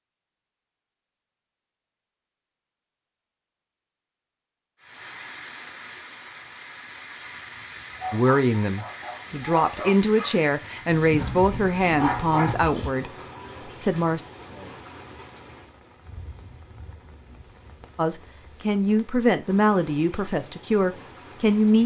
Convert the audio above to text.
worrying them. He dropped into a chair and raised both her hands, palms outward. Said Mars, "Can you prevent the malady you profess to cure? Can you meet